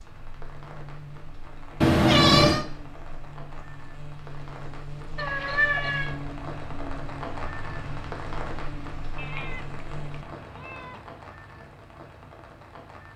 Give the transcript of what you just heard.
(no speech)